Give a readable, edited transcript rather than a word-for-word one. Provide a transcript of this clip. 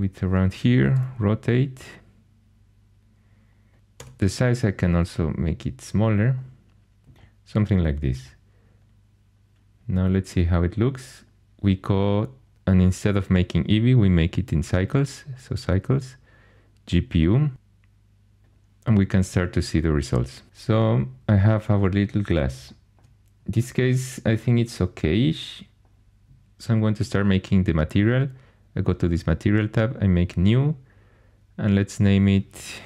width around here, rotate. The size I can also make it smaller, something like this. Now let's see how it looks. We code, and instead of making Eevee, we make it in cycles. So cycles, GPU, and we can start to see the results. So I have our little glass. In this case, I think it's okay-ish. So I'm going to start making the material. I go to this material tab, I make new, and let's name it